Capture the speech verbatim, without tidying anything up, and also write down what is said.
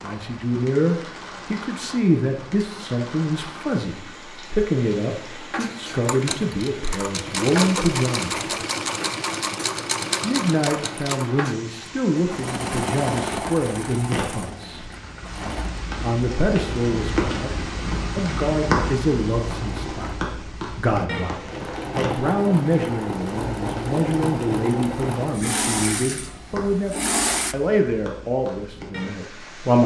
As he drew nearer, he could see that this something was fuzzy. Picking it up, he discovered it to be a pair of woolen pajamas. Midnight found Winnie still looking at the pajamas squarely in response. On the pedestal was carved, "A garden is a loathsome spot." Godlike. A round measuring rod was measuring the lady for garments she needed, but would never. I lay there all the rest of the night.